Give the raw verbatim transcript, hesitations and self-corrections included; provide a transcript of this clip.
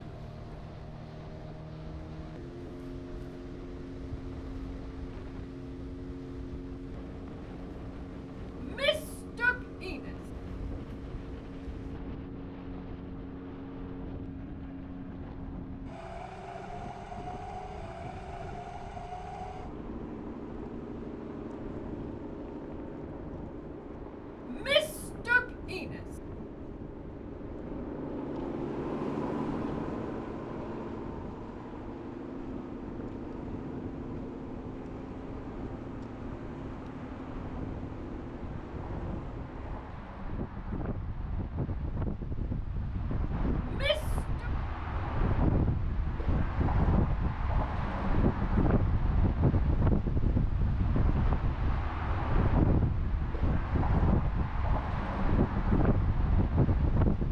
(no speech)